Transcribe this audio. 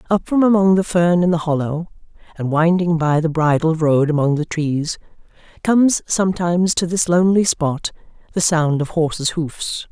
Up from among the fern in the hollow, and winding by the bridle road among the trees, comes sometimes to this lonely spot the sound of horses' hoofs.